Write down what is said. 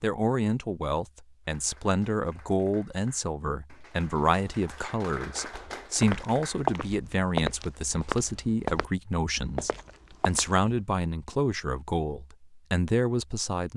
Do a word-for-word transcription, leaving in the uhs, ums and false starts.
Their oriental wealth and splendor of gold and silver and variety of colors seemed also to be at variance with the simplicity of Greek notions, and surrounded by an enclosure of gold. And there was Poseidon,